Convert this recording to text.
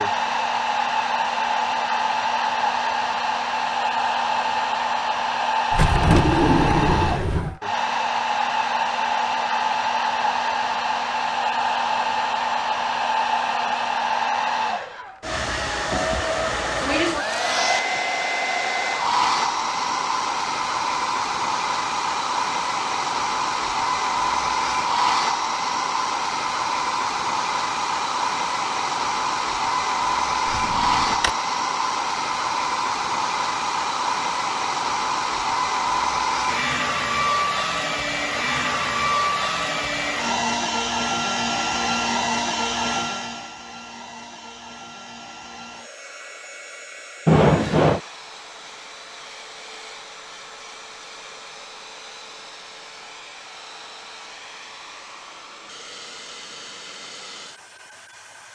(no speech)